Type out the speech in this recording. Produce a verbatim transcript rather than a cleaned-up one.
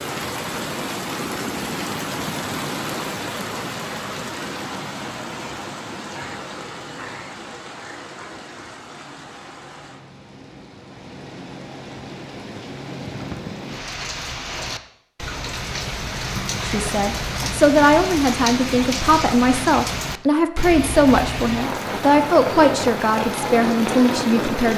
She said, so that I only had time to think of Papa and myself, and I have prayed so much for him, that I felt quite sure God would spare him until he should be prepared